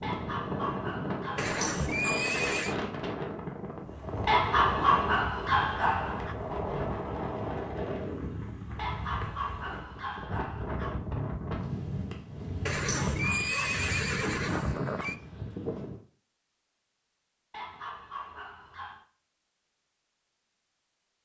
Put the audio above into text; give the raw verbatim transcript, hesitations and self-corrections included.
(no speech)